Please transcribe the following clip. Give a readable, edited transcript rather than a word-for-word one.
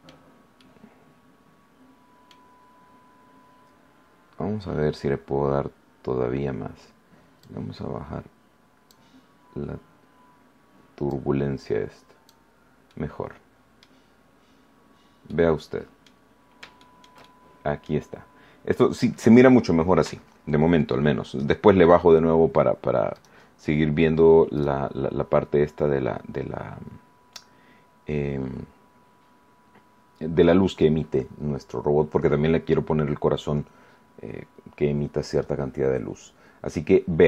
Vamos a ver si le puedo dar todavía más. Vamos a bajar la turbulencia esta. Mejor. Vea usted. Aquí está. Esto sí se mira mucho mejor así. De momento al menos. Después le bajo de nuevo para seguir viendo la parte esta de la luz que emite nuestro robot. Porque también le quiero poner el corazón que emita cierta cantidad de luz. Así que ve.